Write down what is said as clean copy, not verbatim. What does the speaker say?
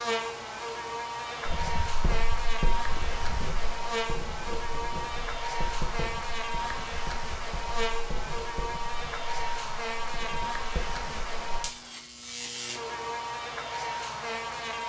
(no speech)